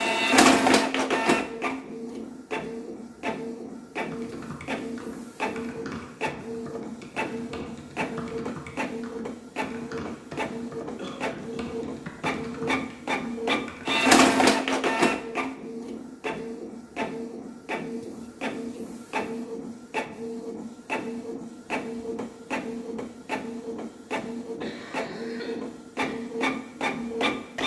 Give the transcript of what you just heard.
(no speech)